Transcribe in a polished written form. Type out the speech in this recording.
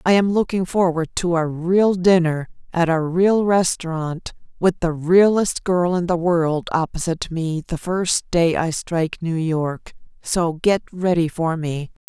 I am looking forward to a real dinner at a real restaurant with the realest girl in the world opposite me the first day I strike New York. So get ready for me.